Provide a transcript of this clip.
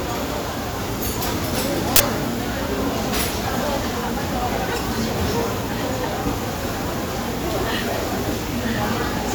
(no speech)